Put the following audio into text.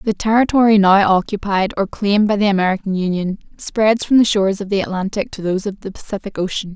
The territory now occupied or claimed by the American Union spreads from the shores of the Atlantic to those of the Pacific Ocean.